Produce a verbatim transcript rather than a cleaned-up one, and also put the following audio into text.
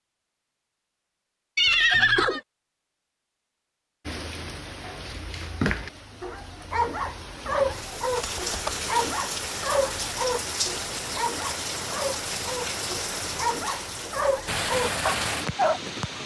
(no speech)